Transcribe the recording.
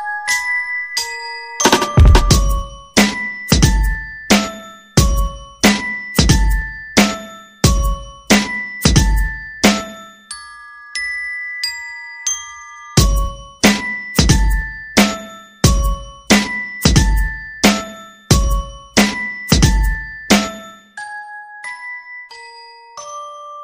(no speech)